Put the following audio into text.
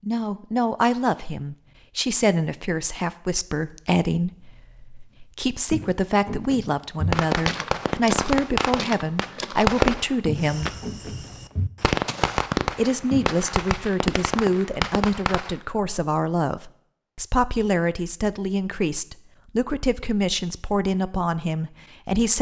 No, I love him," she said in a fierce half-whisper, adding, "Keep secret the fact that we loved one another, and I swear before heaven I will be true to him." It is needless to refer to the smooth and uninterrupted course of our love. His popularity steadily increased, lucrative commissions poured in upon him, and he